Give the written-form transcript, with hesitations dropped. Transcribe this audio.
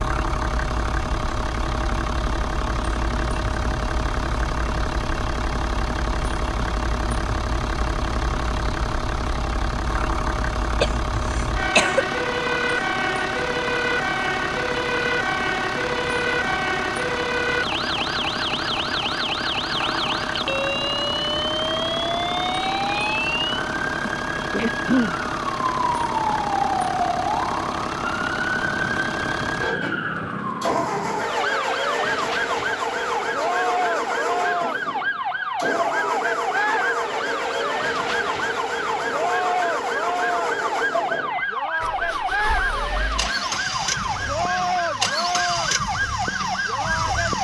(no speech)